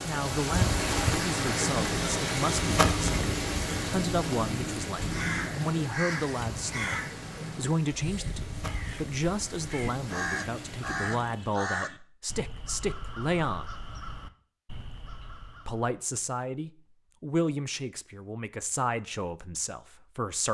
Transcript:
Now, the lamp easily saw this. It must be necessary. Hunted up one which was light, and when he heard the lad snore, was going to change the tune. But just as the landlord was about to take it, the lad bawled out, "Stick, stick, lay on." Polite society? William Shakespeare will make a sideshow of himself for a